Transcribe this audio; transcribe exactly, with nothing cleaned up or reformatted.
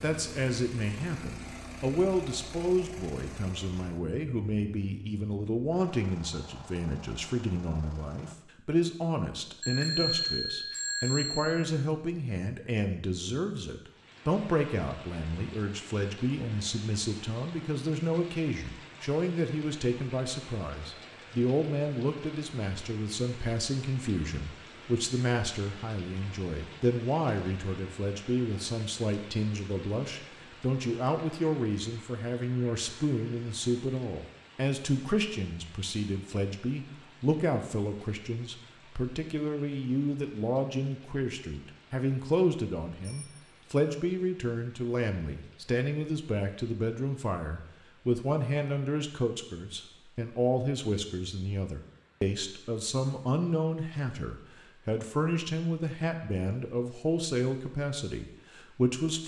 That's as it may happen. A well-disposed boy comes in my way who may be even a little wanting in such advantages for getting on in life, but is honest and industrious and requires a helping hand and deserves it. Don't break out, blandly urged Fledgeby in a submissive tone, because there's no occasion. Showing that he was taken by surprise, the old man looked at his master with some passing confusion, which the master highly enjoyed. Then why, retorted Fledgeby with some slight tinge of a blush, don't you out with your reason for having your spoon in the soup at all? As to Christians, proceeded Fledgeby, look out, fellow Christians, particularly you that lodge in Queer Street. Having closed it on him, Fledgeby returned to Lamley, standing with his back to the bedroom fire, with one hand under his coat skirts and all his whiskers in the other. The taste of some unknown hatter had furnished him with a hatband of wholesale capacity, which was